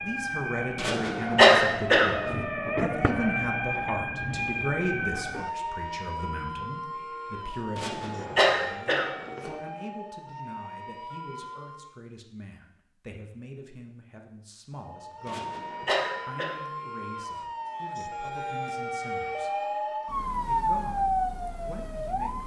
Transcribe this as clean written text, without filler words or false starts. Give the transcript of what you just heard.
These hereditary enemies of the truth have even had the heart to degrade this first preacher of the mountain, the Puritan Lord. For unable to deny that he was earth's greatest man, they have made of him heaven's smallest god, highly raising, full of publicans and sinners. A god, why would you make